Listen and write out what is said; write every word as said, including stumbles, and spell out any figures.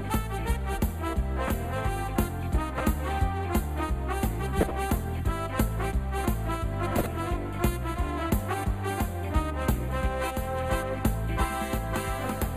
(no speech)